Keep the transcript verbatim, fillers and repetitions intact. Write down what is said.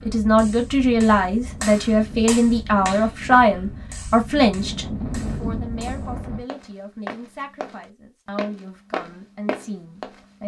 It is not good to realize that you have failed in the hour of trial or flinched before the mere possibility of making sacrifices. Now you've come and seen